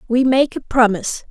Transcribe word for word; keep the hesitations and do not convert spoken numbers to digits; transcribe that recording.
We make a promise.